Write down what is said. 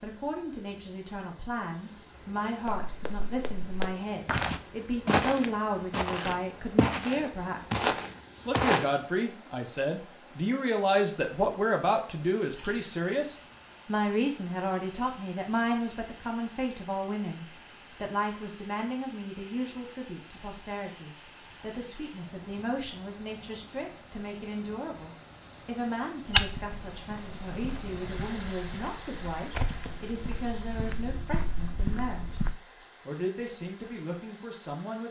But according to nature's eternal plan, my heart could not listen to my head. It beat so loud when you were by, it could not hear, perhaps. Look here, Godfrey, I said. Do you realize that what we're about to do is pretty serious? My reason had already taught me that mine was but the common fate of all women, that life was demanding of me the usual tribute to posterity, that the sweetness of the emotion was nature's trick to make it endurable. If a man can discuss such matters more easily with a woman who is not his wife, it is because there is no frankness in marriage. Or did they seem to be looking for someone with